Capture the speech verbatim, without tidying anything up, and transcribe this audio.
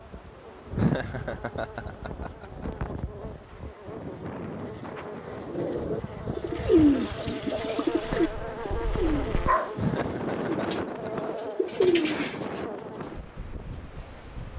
(no speech)